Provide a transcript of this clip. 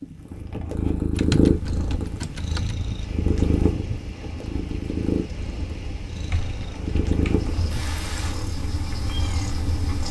(no speech)